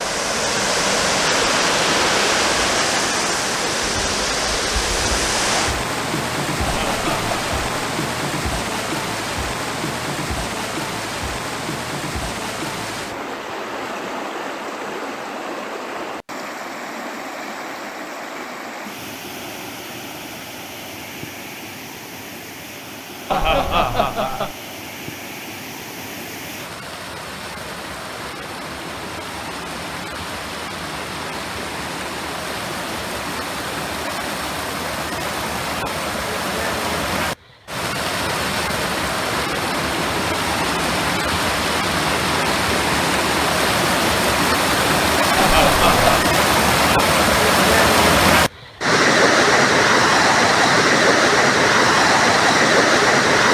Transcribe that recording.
(no speech)